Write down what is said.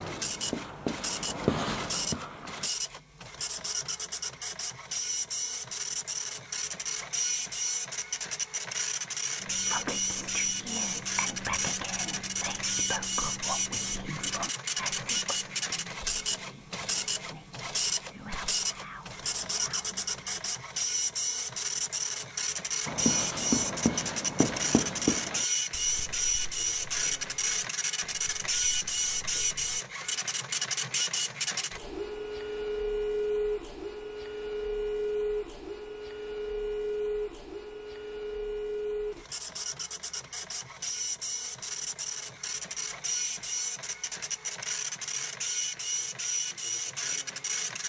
(no speech)